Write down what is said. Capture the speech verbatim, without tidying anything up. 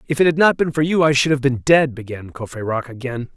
If it had not been for you, I should have been dead, began Courfeyrac again.